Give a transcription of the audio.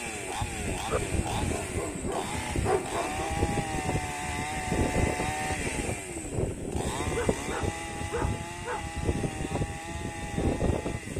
(no speech)